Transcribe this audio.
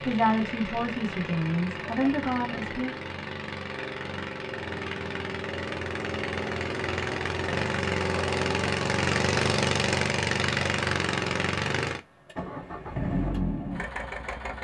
Die Galaxy Forces Games have undergone a split.